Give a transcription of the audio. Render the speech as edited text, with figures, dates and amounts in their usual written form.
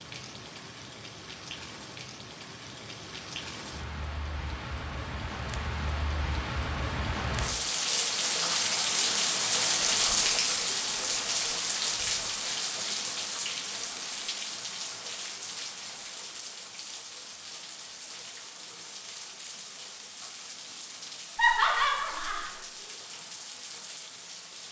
(no speech)